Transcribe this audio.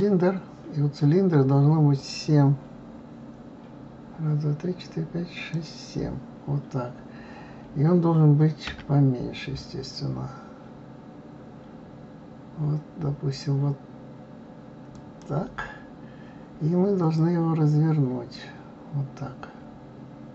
цилиндр. И у цилиндра должно быть 7. 1, 2, 3, 4, 5, 6, 7. Вот так. И он должен быть поменьше, естественно. Вот, допустим, вот так. И мы должны его развернуть. Вот так.